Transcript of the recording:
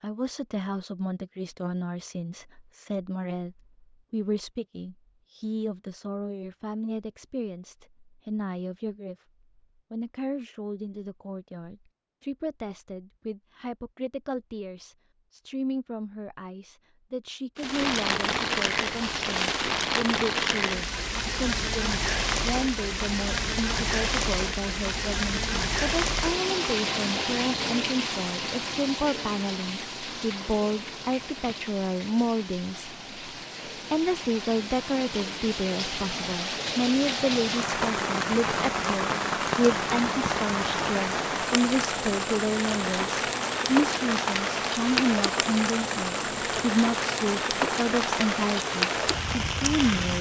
"I was at the house of Monte Cristo on our sins," said Morrel. "We were speaking, he of the sorrow your family had experienced, and I of your grief, when a carriage rolled into the courtyard. She protested, with hypocritical tears streaming from her eyes, that she could no longer support the constraints in which she lived, constraints rendered the more insupportable by her pregnancy. It was ornamentation pure and uncontrolled, its simple paneling, with bold architectural moldings, and as little decorative detail as possible. Many of the ladies present looked at her with an astonished glance, and whispered to their neighbours. These reasons, strong enough in themselves, did not soothe Rodolph's anxiety. He drew near